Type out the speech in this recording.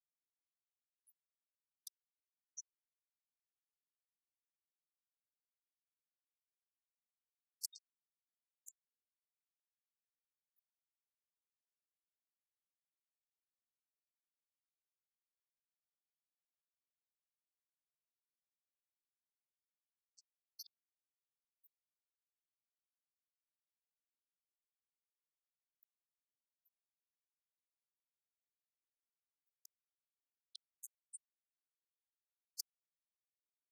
(no speech)